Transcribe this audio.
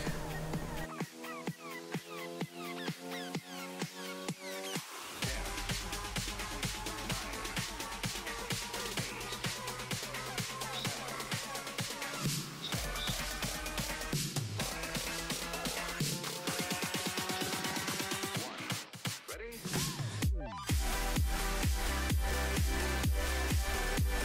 (no speech)